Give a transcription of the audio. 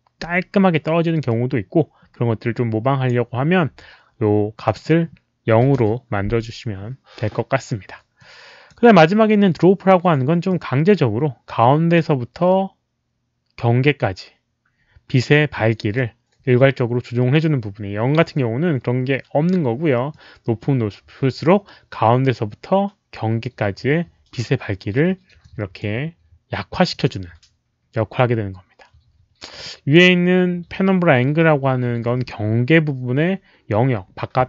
깔끔하게 떨어지는 경우도 있고, 그런 것들을 좀 모방하려고 하면 요 값을 0으로 만들어 주시면 될 것 같습니다. 그 다음 마지막에 있는 드로프라고 하는 건 좀 강제적으로 가운데서부터 경계까지 빛의 밝기를 일괄적으로 조정을 해주는 부분이에요. 0 같은 경우는 그런 게 없는 거고요. 높으면 높을수록 가운데서부터 경계까지의 빛의 밝기를 이렇게 약화시켜주는 역할을 하게 되는 겁니다. 위에 있는 페넘브라 앵글이라고 하는 건 경계 부분의 영역, 바깥